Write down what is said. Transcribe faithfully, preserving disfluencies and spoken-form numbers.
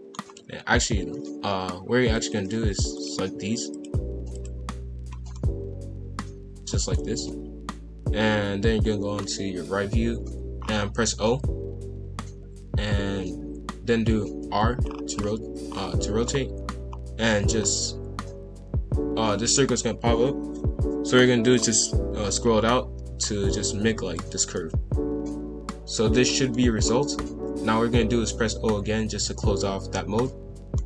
Yeah, actually, uh, what you're actually gonna do is select these, just like this, and then you're gonna go into your right view and press O, and then do R to, ro uh, to rotate, and just uh, this circle is gonna pop up. So what you're gonna do is just uh, scroll it out to just make like this curve. So this should be a result. Now what we're gonna do is press O again just to close off that mode.